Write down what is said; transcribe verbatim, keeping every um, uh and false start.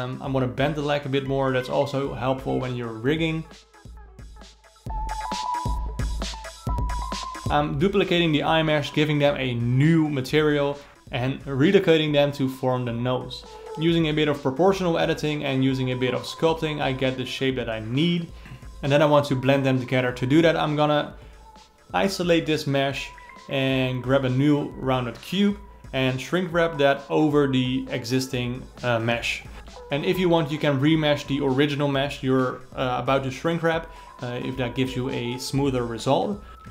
Um, I'm gonna bend the leg a bit more. That's also helpful when you're rigging. I'm duplicating the eye mesh, giving them a new material and relocating them to form the nose. Using a bit of proportional editing and using a bit of sculpting, I get the shape that I need. And then I want to blend them together. To do that, I'm gonna isolate this mesh and grab a new rounded cube and shrink wrap that over the existing uh, mesh. And if you want, you can remesh the original mesh you're uh, about to shrink wrap uh, if that gives you a smoother result.